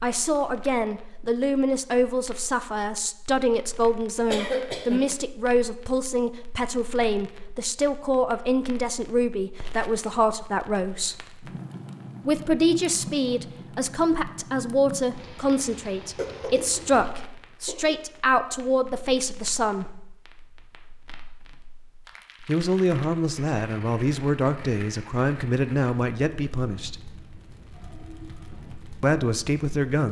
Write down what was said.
I saw again the luminous ovals of sapphire studding its golden zone, the mystic rows of pulsing petal flame, the still core of incandescent ruby that was the heart of that rose. With prodigious speed, as compact as water concentrate, it struck, straight out toward the face of the sun. He was only a harmless lad, and while these were dark days, a crime committed now might yet be punished. Glad to escape with their guns.